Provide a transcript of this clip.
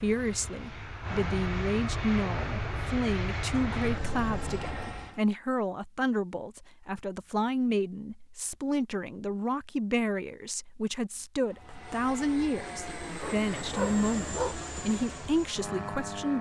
Furiously did the enraged gnome fling 2 great clouds together and hurl a thunderbolt after the flying maiden, splintering the rocky barriers which had stood 1,000 years and vanished in a moment, and he anxiously questioned